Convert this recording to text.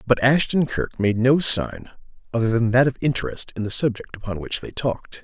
but Ashton Kirk made no sign other than that of interest in the subject upon which they talked.